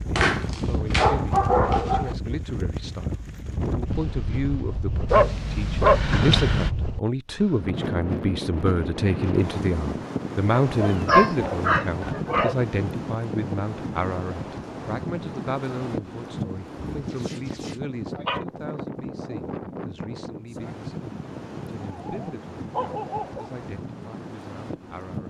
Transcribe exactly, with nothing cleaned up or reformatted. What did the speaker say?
following heavy, dramatic literary style, from the point of view of the prophetic teacher. In this account, only two of each kind of beast and bird are taken into the ark. The mountain in the biblical account is identified with Mount Ararat. A fragment of the Babylonian flood story, coming from at least the earliest two thousand B C, has recently been discovered. The biblical account is identified with Mount Ararat.